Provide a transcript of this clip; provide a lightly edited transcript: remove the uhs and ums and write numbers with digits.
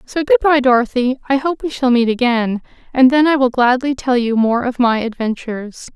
So goodbye, Dorothy. I hope we shall meet again, and then I will gladly tell you more of my adventures.